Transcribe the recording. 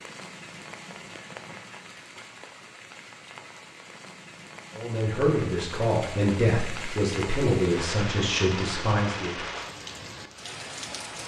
All men heard of this call, and death was the penalty of such as should despise thee.